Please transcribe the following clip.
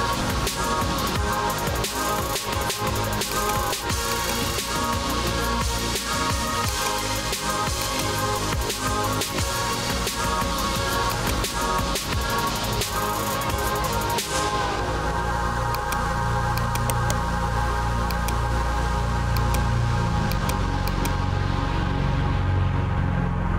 (no speech)